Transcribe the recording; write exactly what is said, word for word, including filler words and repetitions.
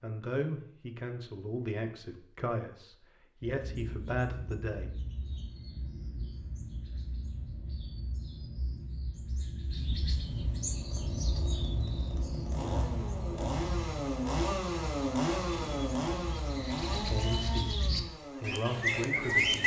And though he cancelled all the acts of Caius, yet he forbade the day. Or receive, or grant a great privilege